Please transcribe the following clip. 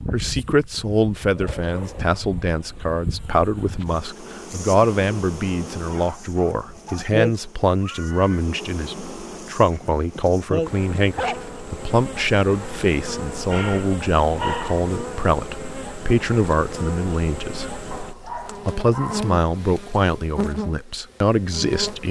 Her secrets hold feather fans, tasseled dance cards, powdered with musk, a god of amber beads in her locked drawer. His hands plunged and rummaged in his trunk while he called for a clean handkerchief. The plump, shadowed face and sullen oval jowl recalled a prelate, patron of arts in the Middle Ages. A pleasant smile broke quietly over his lips. "Not exist